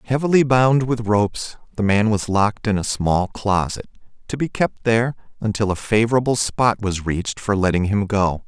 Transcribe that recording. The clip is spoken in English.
Heavily bound with ropes, the man was locked in a small closet, to be kept there until a favorable spot was reached for letting him go.